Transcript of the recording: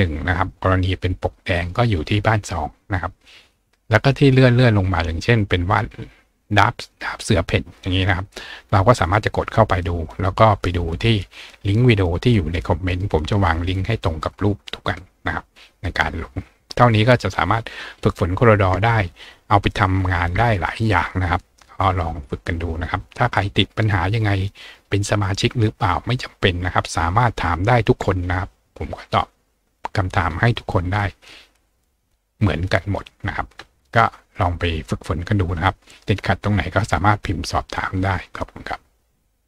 1นะครับกรณีเป็นปกแดงก็อยู่ที่บ้าน2นะครับแล้วก็ที่เลื่อนลงมาอย่างเช่นเป็นว่าดาบเสือเพ่นอย่างนี้นะครับเราก็สามารถจะกดเข้าไปดูแล้วก็ไปดูที่ลิงก์วิดีโอที่อยู่ในคอมเมนต์ผมจะวางลิงก์ให้ตรงกับรูปทุกอันนะครับในการลงเท่านี้ก็จะสามารถฝึกฝนโคโรดอได้เอาไปทำงานได้หลายอย่างนะครับก็ลองฝึกกันดูนะครับถ้าใครติดปัญหายังไงเป็นสมาชิกหรือเปล่าไม่จำเป็นนะครับสามารถถามได้ทุกคนนะครับผมก็ตอบคำถามให้ทุกคนได้เหมือนกันหมดนะครับก็ลองไปฝึกฝนกันดูนะครับติดขัดตรงไหนก็สามารถพิมพ์สอบถามได้ขอบคุณครับ